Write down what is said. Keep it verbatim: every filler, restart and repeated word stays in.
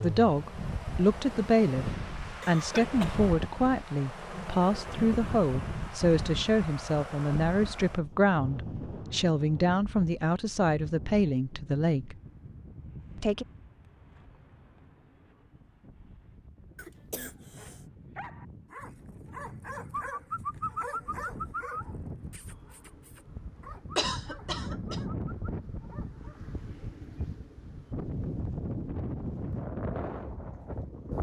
The dog looked at the bailiff, and stepping forward quietly, passed through the hole so as to show himself on the narrow strip of ground shelving down from the outer side of the paling to the lake. Take it.